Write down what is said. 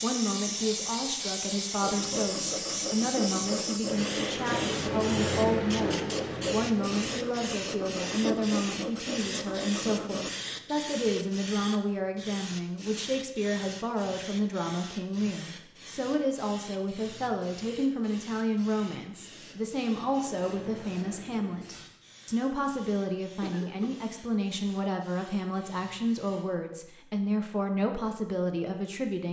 One moment he is awestruck at his father's ghost, another moment he begins to chaff it, call him old man. One moment he loves Ophelia, another moment he teases her, and so forth. Thus it is in the drama we are examining, which Shakespeare has borrowed from the drama King Lear. So it is also with Othello, taken from an Italian romance. The same also with the famous Hamlet. There is no possibility of finding any explanation whatever of Hamlet's actions or words, and therefore no possibility of attributing